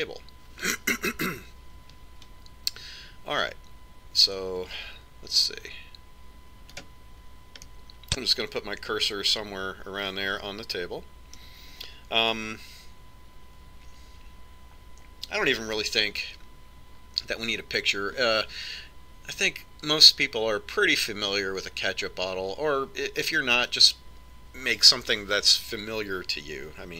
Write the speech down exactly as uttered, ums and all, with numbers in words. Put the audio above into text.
table. Alright, so let's see. I'm just going to put my cursor somewhere around there on the table. Um, I don't even really think that we need a picture. Uh, I think most people are pretty familiar with a ketchup bottle, or if you're not, just make something that's familiar to you. I mean,